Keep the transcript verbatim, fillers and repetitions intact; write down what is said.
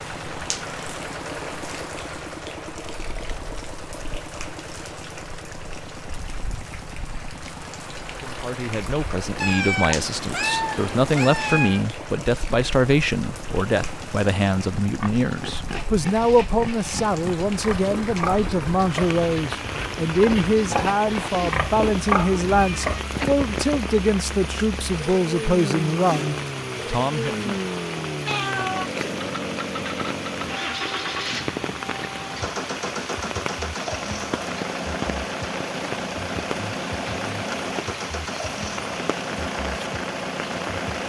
The party had no present need of my assistance. There was nothing left for me but death by starvation, or death by the hands of the mutineers. It was now upon the saddle once again the Knight of Monterey, and in his hand, while balancing his lance full tilt against the troops of Bull's opposing run, Tom had...